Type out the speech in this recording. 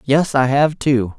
Yes, I have too.